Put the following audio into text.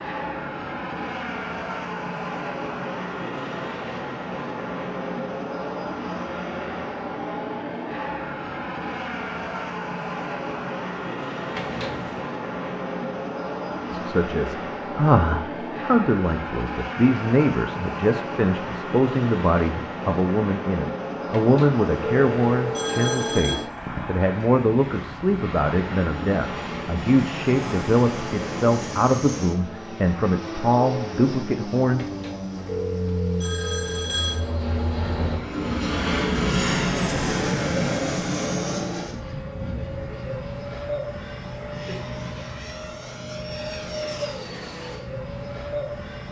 such as, "Ah, how delightful is that these neighbors have just finished disposing the body of a woman in it, a woman with a careworn, gentle face that had more the look of sleep about it than of death. A huge shape developed itself out of the gloom, and from its tall, duplicate horns